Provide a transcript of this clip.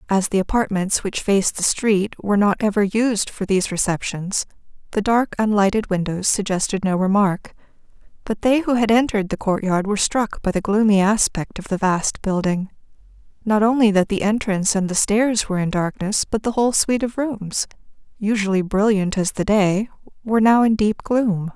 As the apartments which faced the street were not ever used for these receptions, the dark, unlighted windows suggested no remark, but they who had entered the courtyard were struck by the gloomy aspect of the vast building. Not only that the entrance and the stairs were in darkness, but the whole suite of rooms, usually brilliant as the day, were now in deep gloom.